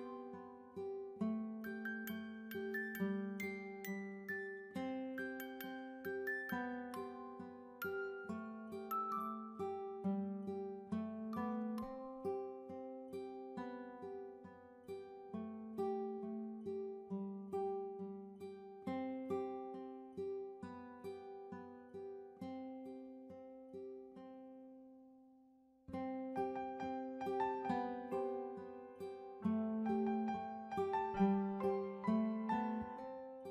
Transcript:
(no speech)